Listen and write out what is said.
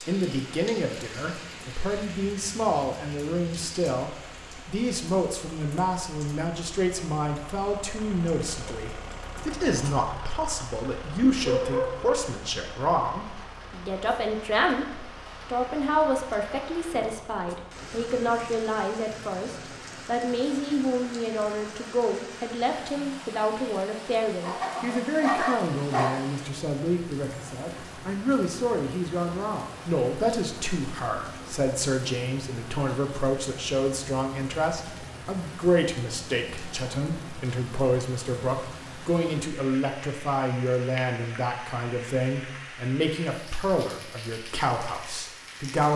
In the beginning of dinner, the party being small and the room still, these motes from the massive magistrate's mind fell too noticeably. It is not possible that you should think horsemanship wrong. Get up and tramp. Torpenhow was perfectly satisfied. He could not realize at first that Maisie, whom he had ordered to go, had left him without a word of farewell. He's a very kind old man, Mr. Sudley, the rector said. I'm really sorry he's gone wrong. No, that is too hard, said Sir James in a tone of reproach that showed strong interest. A great mistake, Chettam, interposed Mr. Brooke, going in to electrify your land and that kind of thing, and making a parlor of your cowhouse.